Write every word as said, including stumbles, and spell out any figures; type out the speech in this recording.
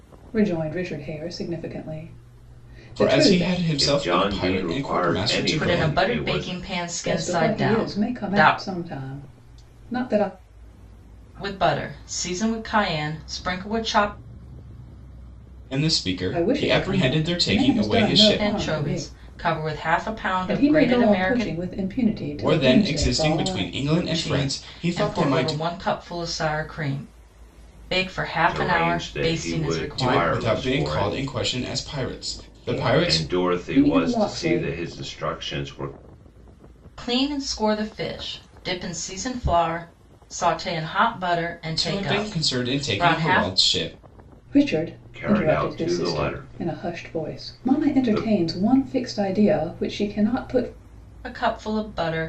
rejoined Richard Hare significantly. For as he had himself been a pirate and quartermaster to put in a buttered baking pan skin side down. May come out sometime. Not that I... With butter, season with cayenne, sprinkle with chopped... And the speaker, he apprehended their taking away his ship. Anchovies, cover with half a pound of grated American... with impunity or then, existing between England and France, he thought they might... one cupful of sour cream. Bake for half an hour, basting is required. Without being called in question as pirates. The pirates... And Dorothy was to see that his instructions were... Clean and score the fish. Dip in seasoned flour, saute in hot butter, and take up. Been concerned in taking Herald's ship. Richard interrupted his sister in a hushed voice. Mamma entertains one fixed idea which she cannot put... A cupful of butter,